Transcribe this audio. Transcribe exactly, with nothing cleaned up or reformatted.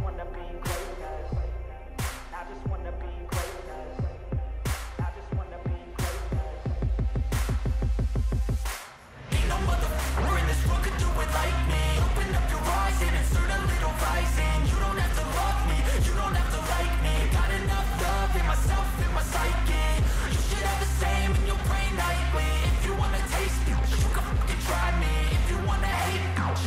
wanna be greatness. I just wanna be greatness. I just wanna be greatness. Ain't no motherfucker in this world could do it like me. Open up your eyes and insert a little rising. You don't have to love me, you don't have to like me. Got enough love in myself, in my psyche. You should have the same in your brain nightly. If you wanna taste it, you can fucking try me. If you wanna hate